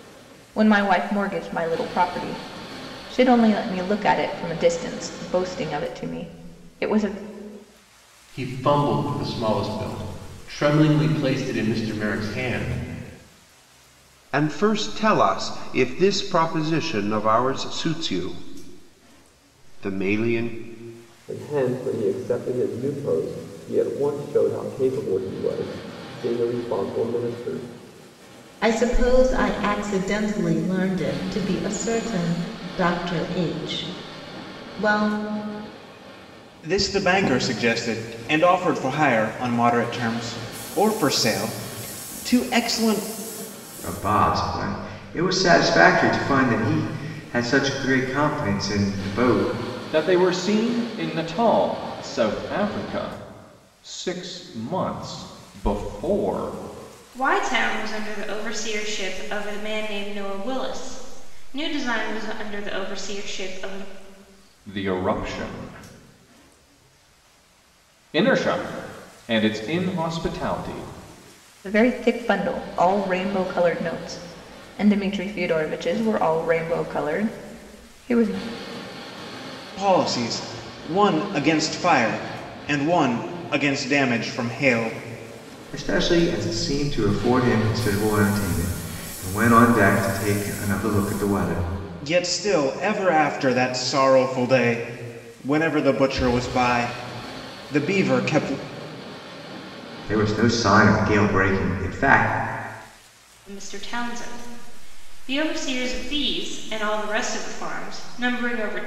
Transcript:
When my wife mortgaged my little property, she'd only let me look at it from a distance, boasting of it to me. It was a... He fumbled with the smallest bill, tremblingly placed it in Mr. Merrick's hand. And first tell us if this proposition of ours suits you. The Malian... And hence, when he accepted his new post, he at once showed how capable he was, being a responsible minister. I suppose I accidentally learned it to be a certain Dr. H. Well... This the banker suggested, and offered for hire on moderate terms, or for sale. 2 excellent... Abad's plan. It was satisfactory to find that he had such great confidence in the boat. That they were seen in Natal, South Africa, 6 months before. Y-Town was under the overseership of a man named Noah Willis. New Design was under the overseership of... The Eruption. Inertia, and its inhospitality. A very thick bundle, all rainbow-colored notes. And Dmitri Fyodorovich's were all rainbow-colored. He was... Policies, 1 against fire, and 1 against damage from hail. Especially as it seemed to afford him considerable entertainment, and went on deck to take another look at the weather. Yet still, ever after that sorrowful day, whenever the butcher was by, the Beaver kept... There was no sign of the gale breaking. In fact... Mr. Townsend. The overseers of these, and all the rest of the farms, numbering over